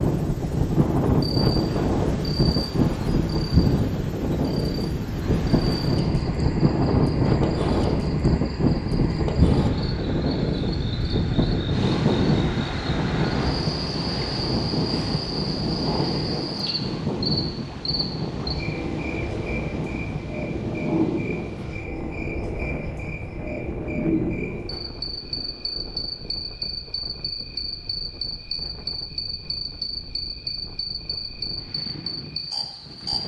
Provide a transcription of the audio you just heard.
(no speech)